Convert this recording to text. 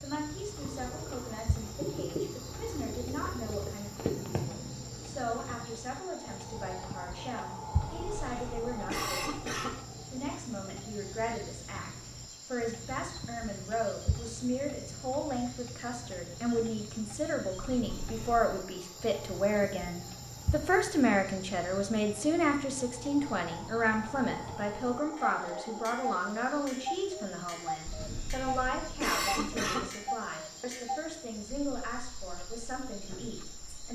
The Marquis threw several coconuts into the cage, but the prisoner did not know what kind of food he was. So, after several attempts to bite the hard shell, he decided they were not good. The next moment he regretted this act, for his best ermine robe was smeared its whole length with custard and would need considerable cleaning before it would be fit to wear again. The first American cheddar was made soon after 1620 around Plymouth by Pilgrim Fathers who brought along not only cheese from the homeland, but a live cow to continue the supply. The first thing Zwingle asked for was something to eat,